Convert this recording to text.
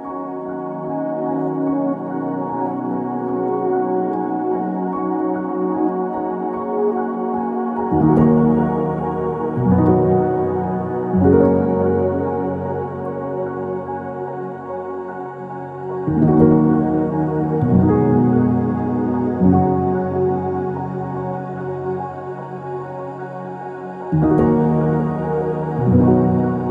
(no speech)